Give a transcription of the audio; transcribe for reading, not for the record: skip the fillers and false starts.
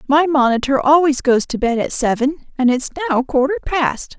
My monitor always goes to bed at 7, and it's now 7:15.